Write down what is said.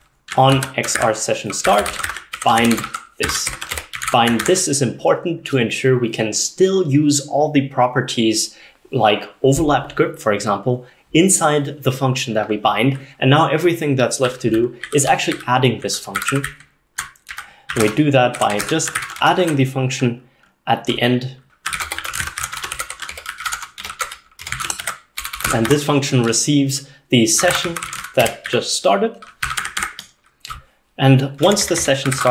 On XR session start, bind this. Bind this is important to ensure we can still use all the properties like overlapped grip, for example, inside the function that we bind. And now everything that's left to do is actually adding this function. And we do that by just adding the function at the end. And this function receives the session that just started. And once the session starts,